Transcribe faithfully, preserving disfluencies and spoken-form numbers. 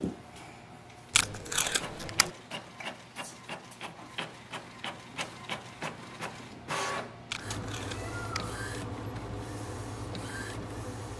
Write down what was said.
(no speech)